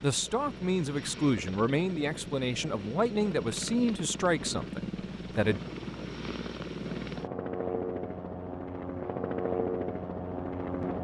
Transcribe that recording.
The stock means of exclusion remained the explanation of lightning that was seen to strike something that had